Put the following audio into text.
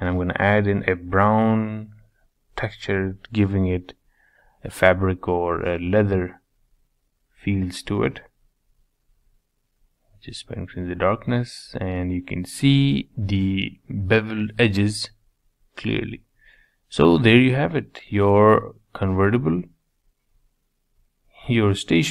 and I'm going to add in a brown texture, giving it a fabric or a leather feels to it. Just by increasing the darkness, and you can see the beveled edges clearly. So there you have it, your convertible, your station.